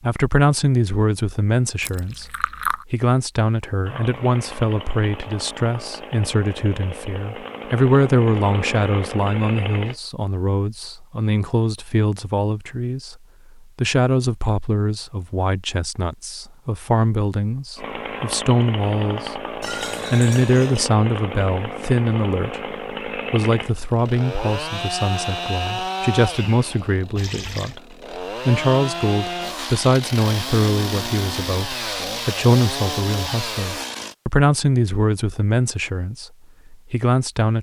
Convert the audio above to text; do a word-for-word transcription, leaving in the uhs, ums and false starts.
After pronouncing these words with immense assurance, he glanced down at her and at once fell a prey to distress, incertitude, and fear. Everywhere there were long shadows lying on the hills, on the roads, on the enclosed fields of olive trees, the shadows of poplars, of wide chestnuts, of farm buildings, of stone walls, and in midair the sound of a bell, thin and alert, was like the throbbing pulse of the sunset glow. She jested most agreeably, they thought. And Charles Gould, besides knowing thoroughly what he was about, had shown himself a real hustler. Pronouncing these words with immense assurance, he glanced down at